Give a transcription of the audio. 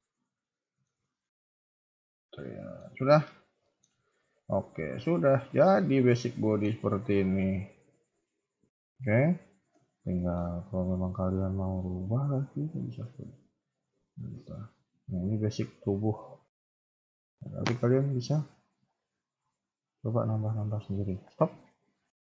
Sudah? Oke, sudah jadi basic body seperti ini. Oke, tinggal kalau memang kalian mau rubah lagi bisa. Nah, ini basic tubuh. Tapi kalian bisa coba nambah-nambah sendiri. Stop.